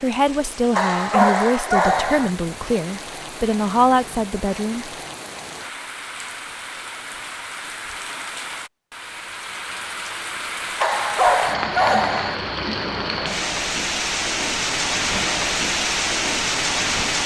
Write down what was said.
Her head was still high, and her voice still determinedly clear, but in the hall outside the bedroom,